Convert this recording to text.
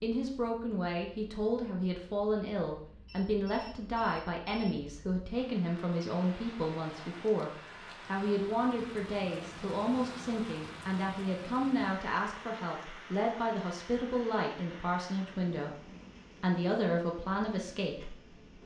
In his broken way, he told how he had fallen ill and been left to die by enemies who had taken him from his own people months before, how he had wandered for days till almost sinking, and that he had come now to ask for help, led by the hospitable light in the parsonage window, and the other of a plan of escape.